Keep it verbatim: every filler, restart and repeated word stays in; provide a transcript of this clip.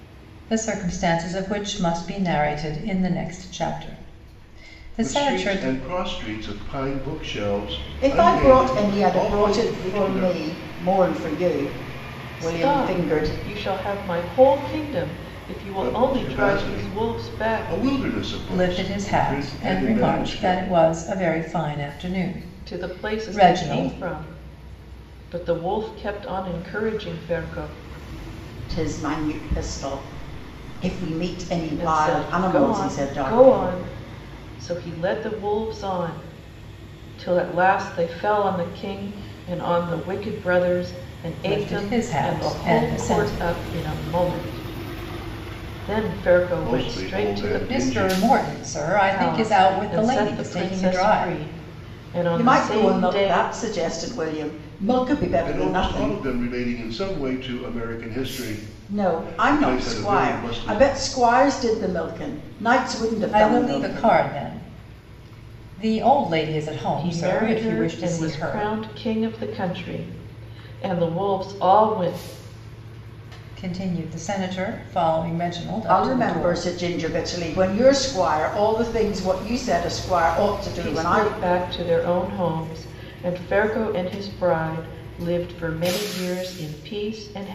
the circumstances of which must be narrated in the next chapter. The, the streets and cross streets of pine bookshelves. If I brought any, I'd have brought it for me more than for you. William Stop. fingered. You shall have my whole kingdom if you will only drive these wolves back. A wilderness of books. Lifted his hat and remarked that it was a very fine afternoon. To the places they came from. But the wolf kept on encouraging Ferko. "'Tis my new pistol. If we meet any wild said, animals," on, he said darkly. "Go on." So he led the wolves on, till at last they fell on the king and on the wicked brothers, and ate them his and the whole court up in a moment. Then Ferko went straight to the Mister Morton, sir, I think is out with the ladies taking a drive. And on you the might same go and milk day, that, suggested William. Milk could be better than nothing. All of them relating in some way to American history. No, I'm not Squire. I bet squires did the milking. Knights wouldn't have done the milking. I will leave a card then. The old lady is at home, he sir, if you wish to see her. He was crowned king of the country, and the wolves all went. Continued the senator, following Reginald. I'll remember, said Ginger bitterly, when you're squire, all the things what you said a squire ought to do. He when I went back to their own homes, and Ferko and his bride lived for many years in peace and